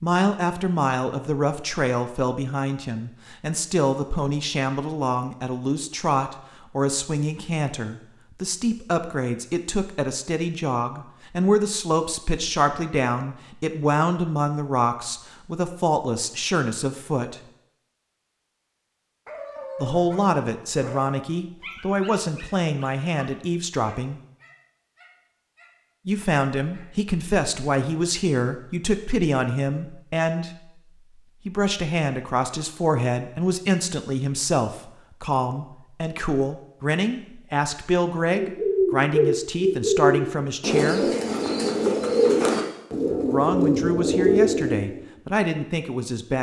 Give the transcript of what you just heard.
Mile after mile of the rough trail fell behind him, and still the pony shambled along at a loose trot or a swinging canter. The steep upgrades it took at a steady jog, and where the slopes pitched sharply down, it wound among the rocks with a faultless sureness of foot. "The whole lot of it," said Reineke, "though I wasn't playing my hand at eavesdropping." "You found him. He confessed why he was here. You took pity on him, and—" He brushed a hand across his forehead and was instantly himself, calm and cool. "Grinning?" asked Bill Gregg, grinding his teeth and starting from his chair. "Wrong when Drew was here yesterday, but I didn't think it was as bad